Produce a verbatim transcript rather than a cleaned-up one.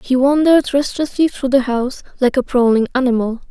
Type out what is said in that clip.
He wandered restlessly through the house like a prowling animal.